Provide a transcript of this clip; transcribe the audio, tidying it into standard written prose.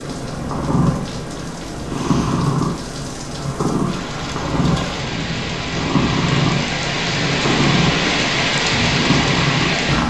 (no speech)